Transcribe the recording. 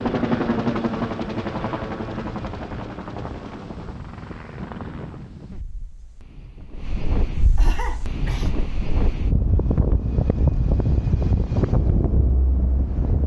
(no speech)